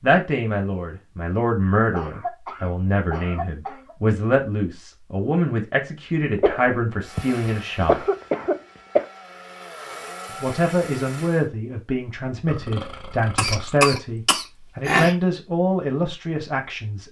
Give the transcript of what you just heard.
That day my Lord Murderer, I will never name him, was let loose. A woman was executed at Tyburn for stealing in a shop. Whatever is unworthy of being transmitted down to posterity, and it renders all illustrious actions